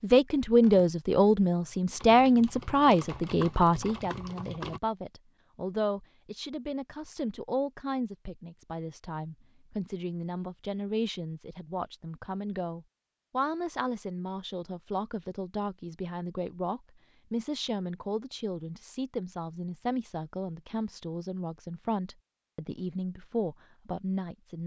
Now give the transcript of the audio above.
Vacant windows of the old mill seemed staring in surprise at the gay party gathering on the hill above it, although it should have been accustomed to all kinds of picnics by this time, considering the number of generations it had watched them come and go. While Miss Allison marshaled her flock of little darkies behind the great rock, Mrs. Sherman called the children to seat themselves in a semicircle on the camp stools and rugs in front. The evening before, about nights and